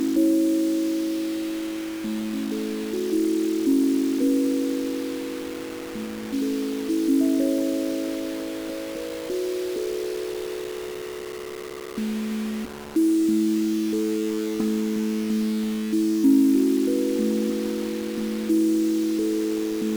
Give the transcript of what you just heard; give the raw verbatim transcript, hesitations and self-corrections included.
(no speech)